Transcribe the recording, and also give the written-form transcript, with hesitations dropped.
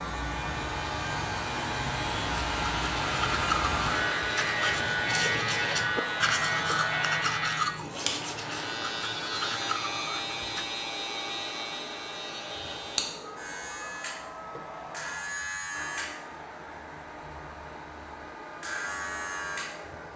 (no speech)